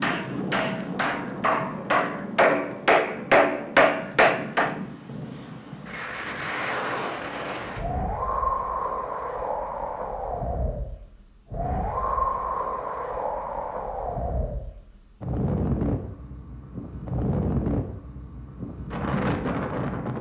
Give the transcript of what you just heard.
(no speech)